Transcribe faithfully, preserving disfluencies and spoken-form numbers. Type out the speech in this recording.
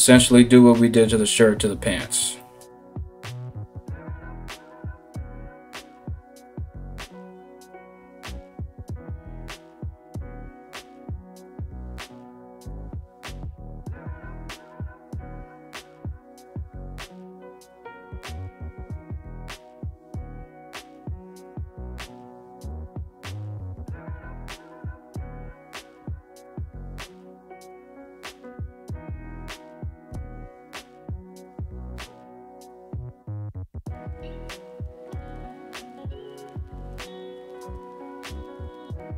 Essentially do what we did to the shirt to the pants.